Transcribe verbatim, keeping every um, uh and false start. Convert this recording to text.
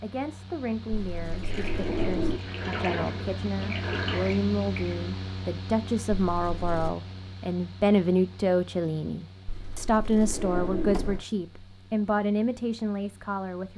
Against the wrinkly mirror stood pictures of General Kitchener, William Muldoon, the Duchess of Marlborough, and Benvenuto Cellini. Stopped in a store where goods were cheap and bought an imitation lace collar with